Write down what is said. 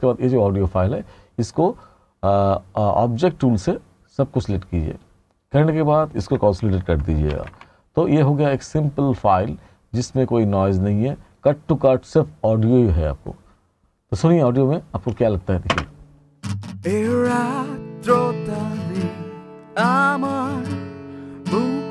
उसके बाद ये जो ऑडियो फाइल है इसको ऑब्जेक्ट टूल से सबको सिलेक्ट कीजिए। करने के बाद इसको कंसोलिडेट कर दीजिएगा। तो ये हो गया एक सिंपल फाइल जिसमें कोई नॉइज़ नहीं है, कट टू कट सिर्फ ऑडियो ही है आपको। तो सुनिए ऑडियो में आपको क्या लगता है, देखिए।